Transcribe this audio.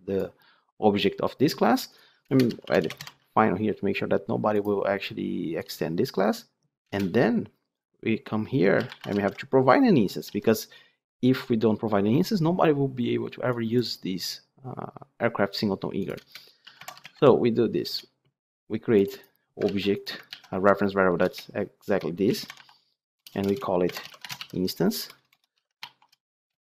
the object of this class. Let me add final here to make sure that nobody will actually extend this class. And then we come here and we have to provide an instance, because if we don't provide an instance, nobody will be able to ever use this aircraft singleton eager. So we do this. We create object, a reference variable that's exactly this, and we call it instance.